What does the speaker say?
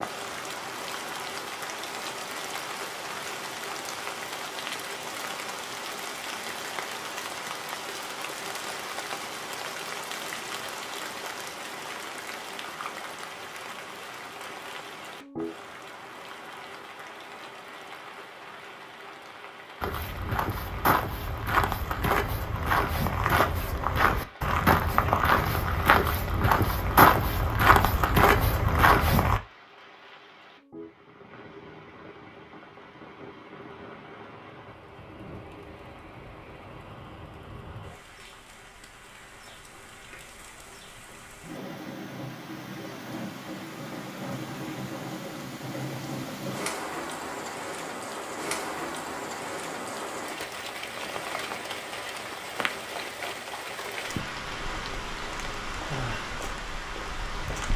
(no speech)